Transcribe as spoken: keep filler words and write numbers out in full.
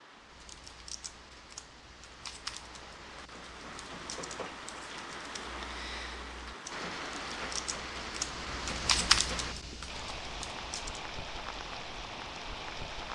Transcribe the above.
(no speech)